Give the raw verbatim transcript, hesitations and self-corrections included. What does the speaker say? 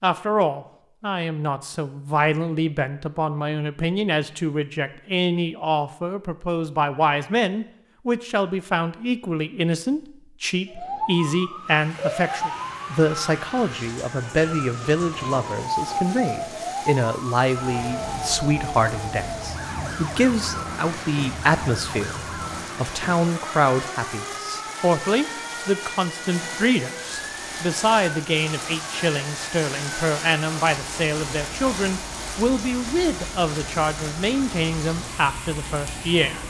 After all, I am not so violently bent upon my own opinion as to reject any offer proposed by wise men, which shall be found equally innocent, cheap, easy, and effectual. The psychology of a bevy of village lovers is conveyed in a lively, sweethearted dance. It gives out the atmosphere of town crowd happiness. Fourthly, the constant breeders. Beside the gain of eight shillings sterling per annum by the sale of their children, will be rid of the charge of maintaining them after the first year.